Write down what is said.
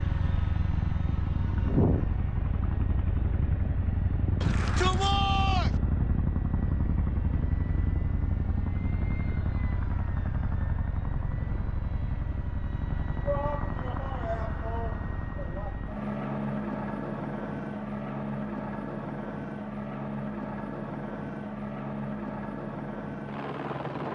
(no speech)